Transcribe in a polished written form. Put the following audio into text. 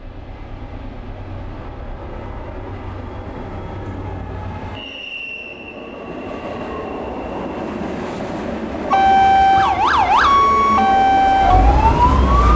(no speech)